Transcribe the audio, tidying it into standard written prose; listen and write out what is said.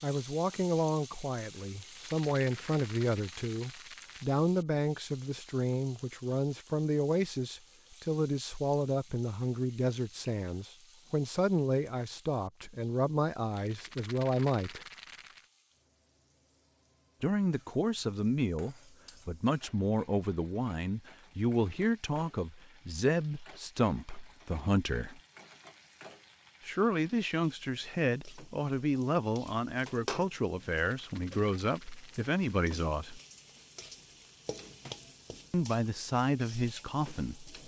I was walking along quietly, some way in front of the other two, down the banks of the stream which runs from the oasis till it is swallowed up in the hungry desert sands, when suddenly I stopped and rubbed my eyes as well I might. During the course of the meal, but much more over the wine, you will hear talk of Zeb Stump, the hunter. Surely this youngster's head ought to be level on agricultural affairs when he grows up, if anybody's ought. By the side of his coffin,